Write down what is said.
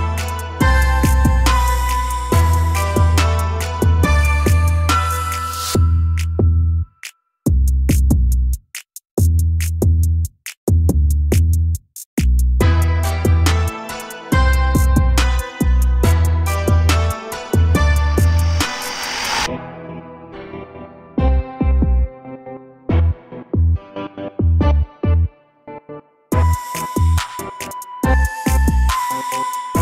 (no speech)